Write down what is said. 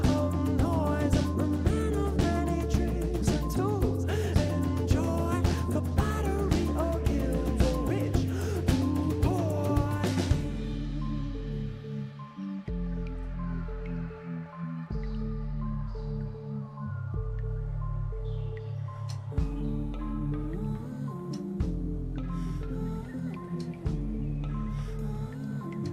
(no speech)